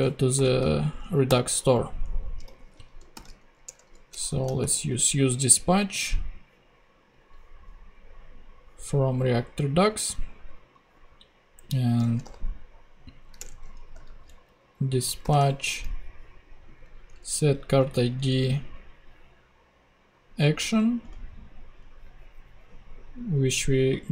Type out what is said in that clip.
go to the Redux store. So let's use dispatch from React Redux and dispatch set card ID action, which we